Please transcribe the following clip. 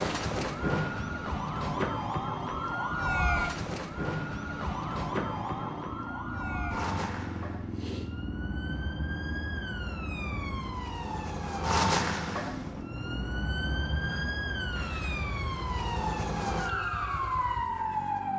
(no speech)